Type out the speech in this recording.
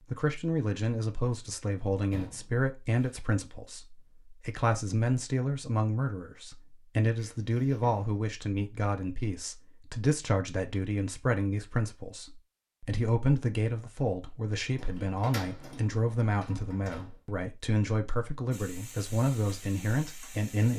The Christian religion is opposed to slaveholding in its spirit and its principles. It classes men stealers among murderers, and it is the duty of all who wish to meet God in peace to discharge that duty in spreading these principles. And he opened the gate of the fold where the sheep had been all night and drove them out into the meadow, right to enjoy perfect liberty as one of those inherent and